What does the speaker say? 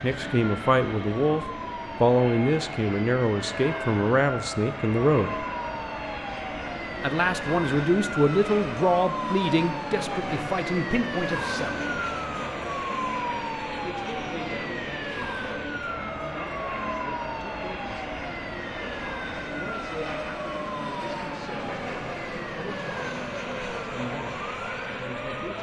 Next came a fight with a wolf. Following this came a narrow escape from a rattlesnake in the road. At last one is reduced to a little, raw, bleeding, desperately fighting pinpoint of self.